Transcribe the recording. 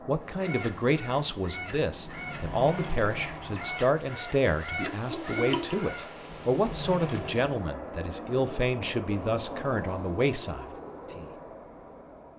What kind of a great house was this, that all the parish should start and stare to be asked the way to it? Or what sort of a gentleman that his ill fame should be thus current on the wayside?